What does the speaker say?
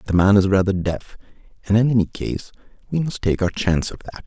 The man is rather deaf, and in any case, we must take our chance of that.